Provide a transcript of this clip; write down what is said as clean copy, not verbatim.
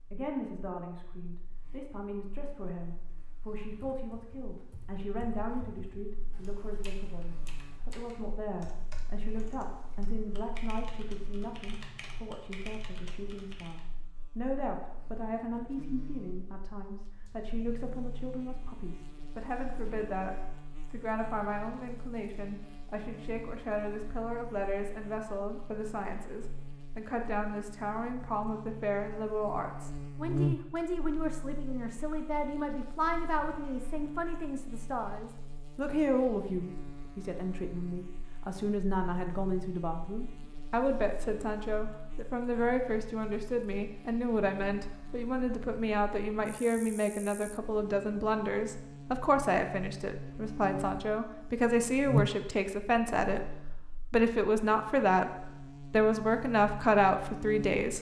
Again Mrs. Darling screamed, this time in distress for him, for she thought he was killed, and she ran down into the street to look for his little boy. But it was not there, and she looked up, and in the black night she could see nothing for what she thought was a shooting star. No doubt, but I have an uneasy feeling at times that she looks upon the children as puppies. But heaven forbid that, to gratify my own inclination, I should shake or shatter this pillar of letters and vessel for the sciences, and cut down this towering palm of the fair and liberal arts. Wendy, when you are sleeping in your silly bed, you might be flying about with me, saying funny things to the stars. Look here, all of you, he said entreatingly, as soon as Nana had gone into the bathroom. I would bet, said Sancho, that from the very first you understood me, and knew what I meant, but you wanted to put me out that you might hear me make another couple of dozen blunders. Of course I have finished it, replied Sancho, because I see your worship takes offence at it. But if it was not for that, there was work enough cut out for 3 days.